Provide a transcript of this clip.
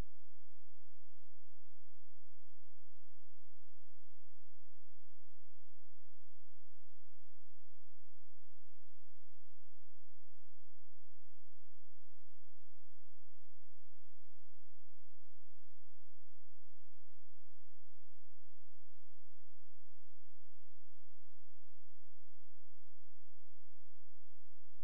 (no speech)